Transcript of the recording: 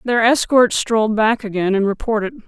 Their escort strolled back again and reported,